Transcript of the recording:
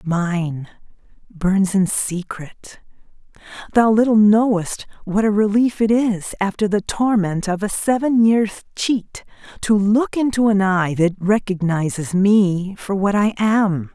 Mine burns in secret. Thou little knowest what a relief it is, after the torment of a 7-year cheat, to look into an eye that recognizes me for what I am.